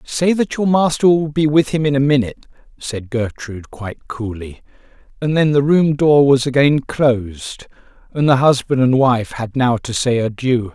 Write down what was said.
"Say that your master will be with him in a minute," said Gertrude quite coolly, and then the room door was again closed, and the husband and wife had now to say adieu.